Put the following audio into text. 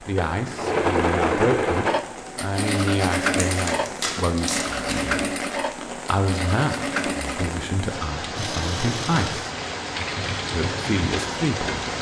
the ice broken and in the ice came bugs. I was now in a position to ask for something ice to see as people.